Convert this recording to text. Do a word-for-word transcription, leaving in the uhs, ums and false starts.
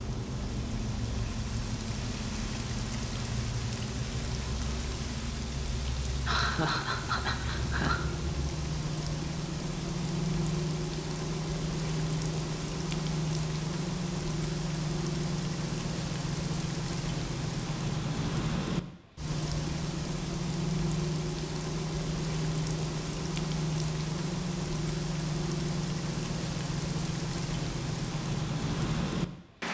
(no speech)